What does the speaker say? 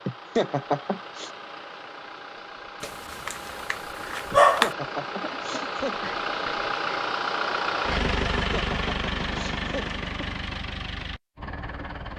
(no speech)